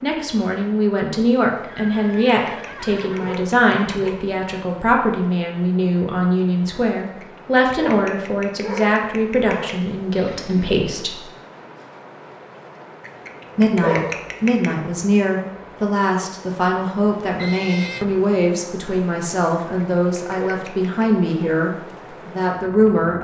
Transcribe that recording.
Next morning we went to New York, and Henriette, taking my design to a theatrical property man we knew on Union Square, left an order for its exact reproduction in gilt and paste. Midnight was near, the final hope that remained. Stormy waves between myself and those I left behind me here, that the rumor